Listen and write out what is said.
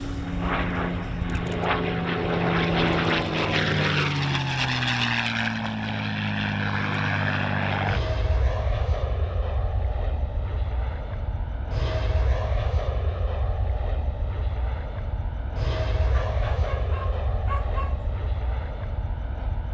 (no speech)